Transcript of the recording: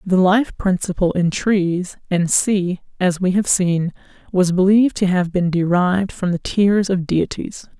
The life principle in trees and sea, as we have seen, was believed to have been derived from the tears of deities.